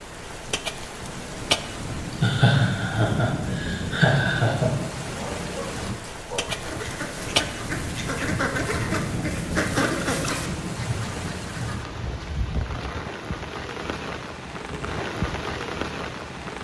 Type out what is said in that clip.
(no speech)